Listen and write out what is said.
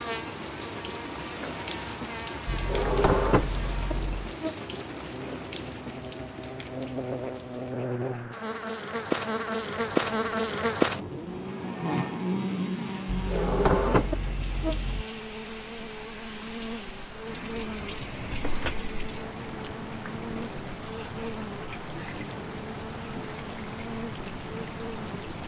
(no speech)